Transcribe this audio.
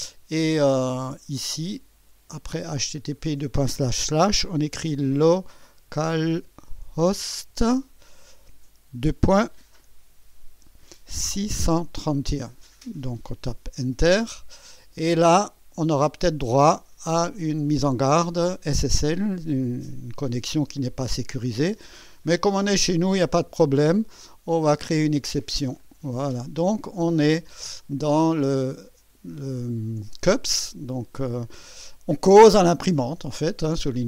Et ici, après http :// on écrit localhost 2.631. Donc on tape Enter. Et là, on aura peut-être droit à une mise en garde SSL, une connexion qui n'est pas sécurisée. Mais comme on est chez nous, il n'y a pas de problème. On va créer une exception. Voilà. Donc on est dans le CUPS. Donc on cause à l'imprimante en fait, hein, sur